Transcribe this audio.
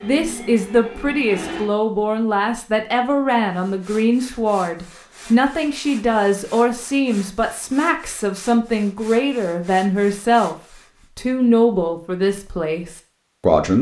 This is the prettiest low-born lass that ever ran on the green sward. Nothing she does or seems but smacks of something greater than herself, too noble for this place. Squadron